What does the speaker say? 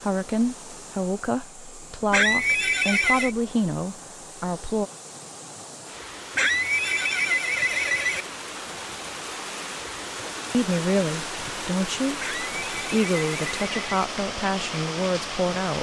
Hurricane, Haruka, Tlaloc, and probably Hino are plural. Need me really, don't you? Eagerly, the touch of heartfelt passion, the words poured out.